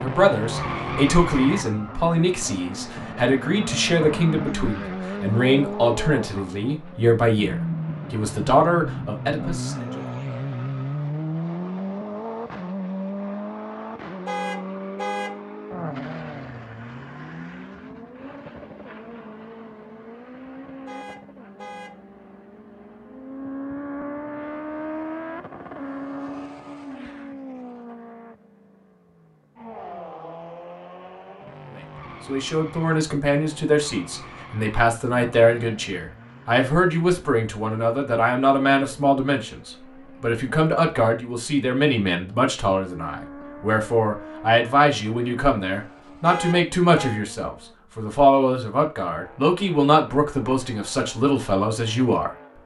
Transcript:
Her brothers, Eteocles and Polynices, had agreed to share the kingdom between them and reign alternatively year by year. She was the daughter of Oedipus and So he showed Thor and his companions to their seats, and they passed the night there in good cheer. I have heard you whispering to one another that I am not a man of small dimensions, but if you come to Utgard you will see there many men much taller than I. Wherefore, I advise you when you come there, not to make too much of yourselves, for the followers of Utgard, Loki will not brook the boasting of such little fellows as you are.